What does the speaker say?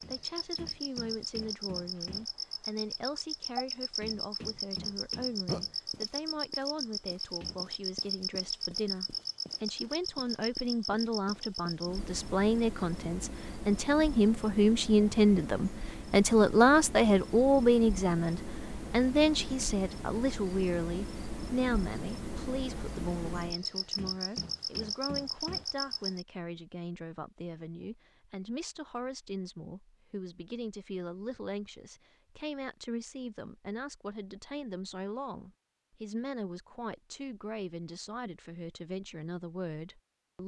They chatted a few moments in the drawing room, and then Elsie carried her friend off with her to her own room, that they might go on with their talk while she was getting dressed for dinner. And she went on opening bundle after bundle, displaying their contents, and telling him for whom she intended them, until at last they had all been examined, and then she said, a little wearily, "Now, Mammy, please put them all away until tomorrow." It was growing quite dark when the carriage again drove up the avenue, and Mr. Horace Dinsmore, who was beginning to feel a little anxious, came out to receive them and ask what had detained them so long. His manner was quite too grave and decided for her to venture another word.